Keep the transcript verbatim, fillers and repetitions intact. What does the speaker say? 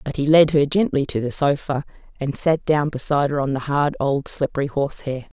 But he led her gently to the sofa and sat down beside her on the hard old slippery horsehair.